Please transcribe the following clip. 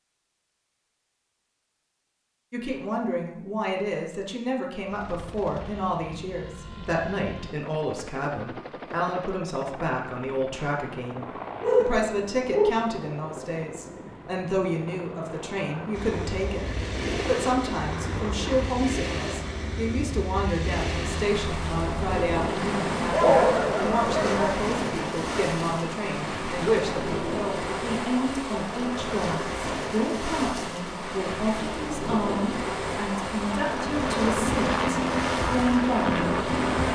You keep wondering why it is that she never came up before in all these years. That night, in Olive's cabin, Alan put himself back on the old track again. The price of a ticket counted in those days, and though you knew of the train, you couldn't take it. But sometimes, from sheer homesickness, you used to wander down to the station on a Friday afternoon and watch the Mariposa people getting on the train and wish that we could go. The end of each glass will party will offer his arm and conduct you to a seat when one